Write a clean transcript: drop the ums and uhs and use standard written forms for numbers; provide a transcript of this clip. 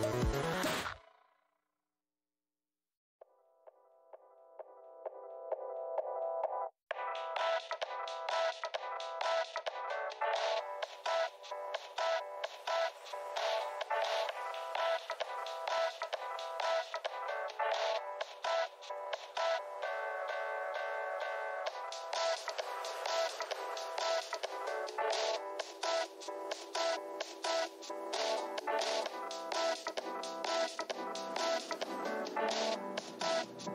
(no speech)